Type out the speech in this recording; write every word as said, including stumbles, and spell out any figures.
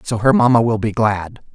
so her mama will be glad.